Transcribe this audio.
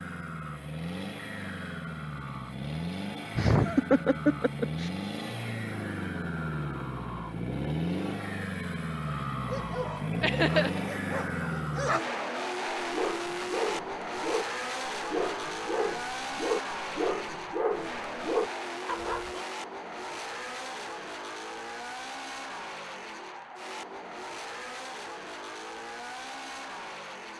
(no speech)